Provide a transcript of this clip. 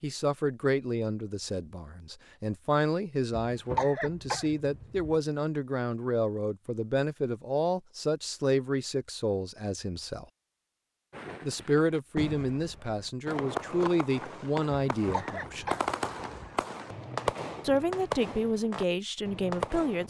He suffered greatly under the said barns, and finally his eyes were opened to see that there was an underground railroad for the benefit of all such slavery-sick souls as himself. The spirit of freedom in this passenger was truly the one-idea motion. Observing that Digby was engaged in a game of billiards,